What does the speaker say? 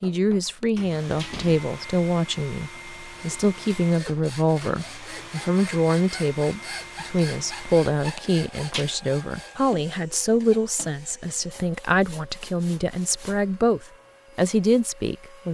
He drew his free hand off the table, still watching me, and still keeping up the revolver, and from a drawer in the table between us pulled out a key and pushed it over. Holly had so little sense as to think I'd want to kill Nita and Sprague both. As he did speak,